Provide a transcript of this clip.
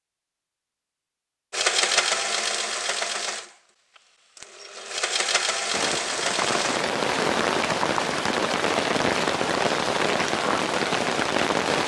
(no speech)